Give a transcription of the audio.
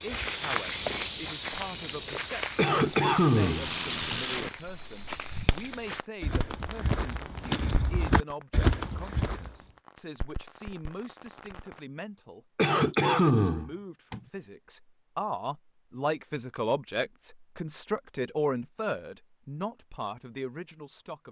If, however, it is part of a perception of some familiar person, we may say that the person perceived is an object of consciousness. Which seem most distinctively mental, removed from physics, are, like physical objects, constructed or inferred, not part of the original stock of